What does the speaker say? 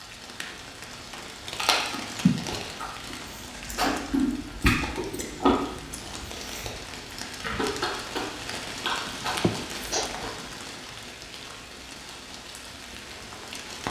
(no speech)